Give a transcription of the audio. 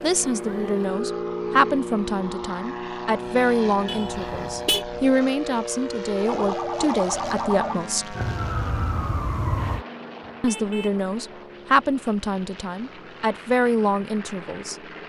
This, as the reader knows, happened from time to time, at very long intervals. He remained absent a day or 2 days at the utmost. As the reader knows, happened from time to time, at very long intervals.